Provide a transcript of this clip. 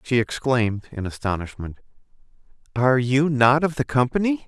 she exclaimed in astonishment. "Are you not of the company?"